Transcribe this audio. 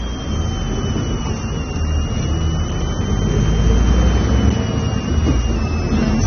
(no speech)